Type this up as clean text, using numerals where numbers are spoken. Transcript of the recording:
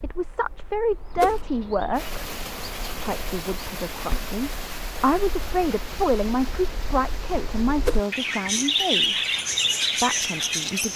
It was such very dirty work, piped the woodpecker crossly. I was afraid of spoiling my pretty bright coat and my silver shiny hose. That tempted me to